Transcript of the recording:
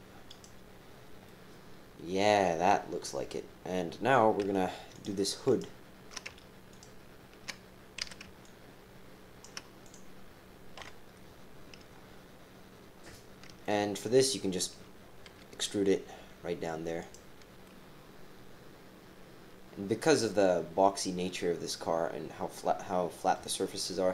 Yeah, that looks like it. And now we're gonna do this hood. And for this, you can just extrude it right down there. And because of the boxy nature of this car and how flat the surfaces are,